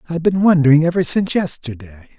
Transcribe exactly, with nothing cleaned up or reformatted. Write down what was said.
I've been wondering ever since yesterday.